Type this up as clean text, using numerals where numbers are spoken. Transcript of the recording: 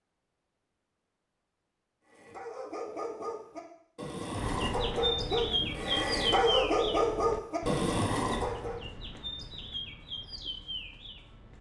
(no speech)